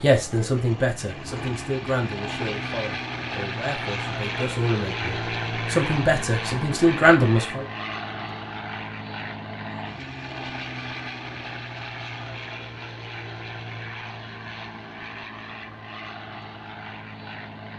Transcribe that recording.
Yes, then something better, something still grander will surely follow. Or wherefore should they thus ornament me? Something better, something still grander must follow.